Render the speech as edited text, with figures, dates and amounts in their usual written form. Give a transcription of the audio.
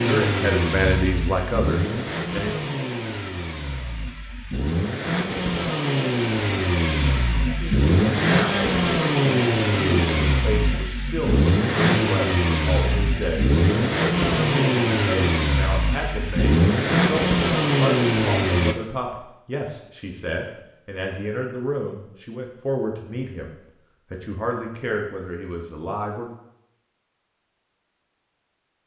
Had vanities like others. Faith was still left all his days. Now a packet thing. Mother Papa. Yes, she said, and as he entered the room, she went forward to meet him, that you hardly cared whether he was alive or